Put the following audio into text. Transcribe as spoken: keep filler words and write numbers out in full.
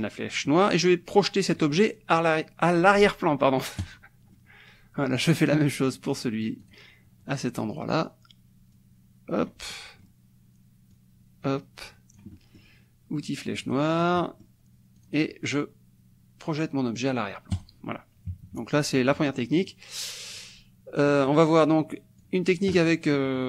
la flèche noire, et je vais projeter cet objet à l'arrière-plan, pardon. Voilà, je fais la même chose pour celui à cet endroit-là. Hop. Hop. Outil flèche noire. Et je projette mon objet à l'arrière-plan. Voilà. Donc là, c'est la première technique. Euh, on va voir donc une technique avec... Euh